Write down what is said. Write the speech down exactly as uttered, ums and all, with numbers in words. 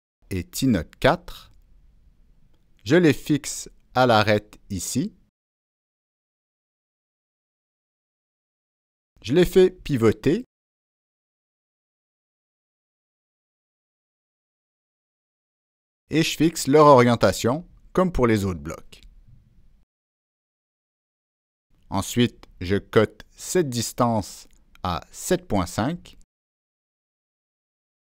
et ti note quatre. Je les fixe à l'arête ici. Je les fais pivoter. Et je fixe leur orientation comme pour les autres blocs. Ensuite, je cote cette distance à sept virgule cinq.